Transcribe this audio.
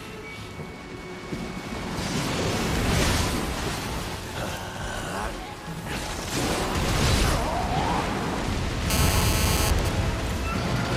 (no speech)